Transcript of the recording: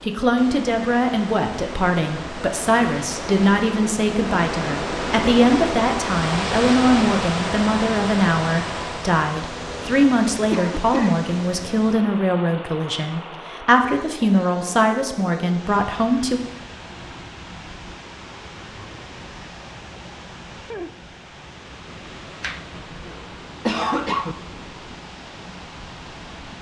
He clung to Deborah and wept at parting, but Cyrus did not even say goodbye to her. At the end of that time, Eleanor Morgan, the mother of an hour, died. 3 months later, Paul Morgan was killed in a railroad collision. After the funeral, Cyrus Morgan brought home to